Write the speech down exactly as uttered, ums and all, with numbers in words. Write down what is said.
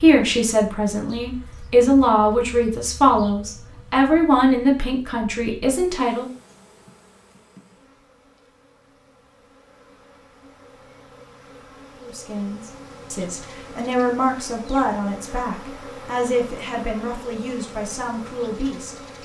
"Here," she said presently, "is a law which reads as follows. Everyone in the Pink Country is entitled to skins, and there were marks of blood on its back, as if it had been roughly used by some cruel beast.